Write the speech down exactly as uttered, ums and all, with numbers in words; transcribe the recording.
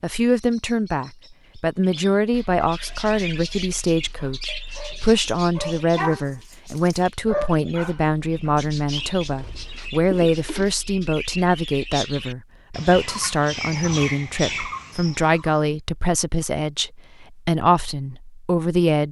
A few of them turned back, but the majority, by ox cart and rickety stagecoach, pushed on to the Red River and went up to a point near the boundary of modern Manitoba, where lay the first steamboat to navigate that river, about to start on her maiden trip, from Dry Gully to Precipice Edge, and often over the edge